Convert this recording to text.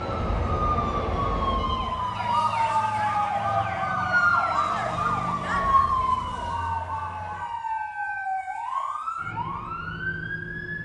(no speech)